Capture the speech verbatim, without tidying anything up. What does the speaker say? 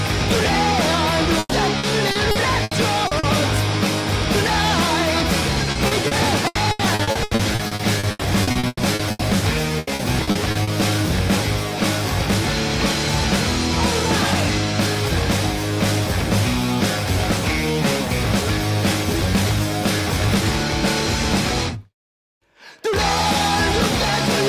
(no speech)